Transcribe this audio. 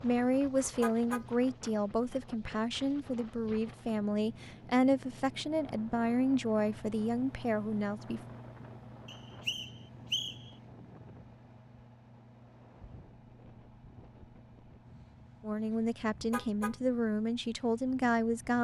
Mary was feeling a great deal both of compassion for the bereaved family and of affectionate, admiring joy for the young pair who knelt before. Morning when the captain came into the room and she told him Guy was gone.